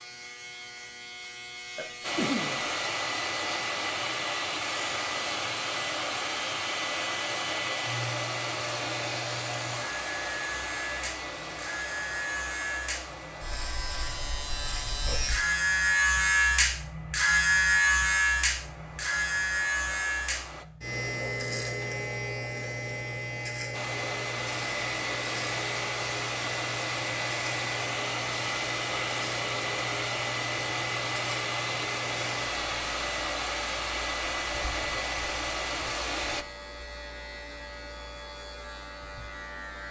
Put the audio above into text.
(no speech)